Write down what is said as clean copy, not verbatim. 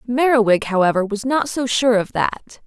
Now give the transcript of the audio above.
Merriwig, however, was not so sure of that.